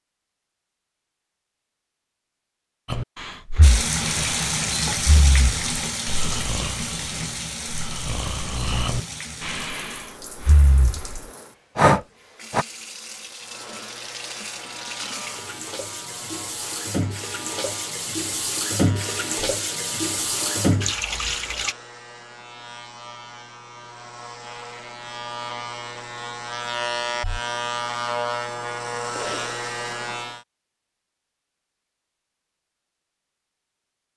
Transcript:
(no speech)